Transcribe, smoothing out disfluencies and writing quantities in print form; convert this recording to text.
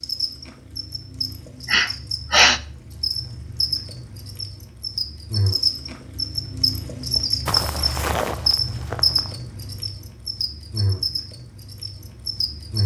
(no speech)